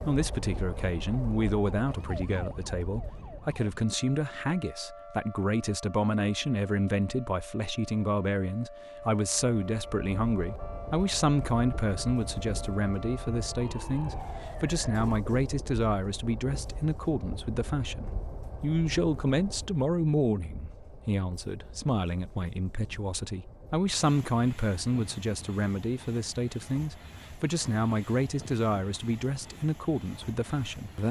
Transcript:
On this particular occasion, with or without a pretty girl at the table, I could have consumed a haggis, that greatest abomination ever invented by flesh-eating barbarians. I was so desperately hungry. I wish some kind person would suggest a remedy for this state of things, for just now my greatest desire is to be dressed in accordance with the fashion. "You shall commence tomorrow morning," he answered, smiling at my impetuosity. I wish some kind person would suggest a remedy for this state of things, for just now my greatest desire is to be dressed in accordance with the fashion.